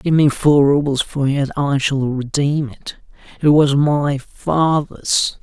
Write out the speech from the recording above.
Give me 4 rubles for it, I shall redeem it. It was my father's.